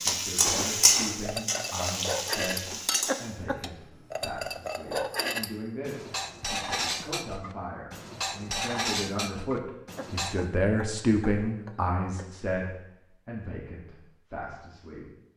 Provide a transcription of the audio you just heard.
He stood there, stooping, eyes set and vacant, fast asleep.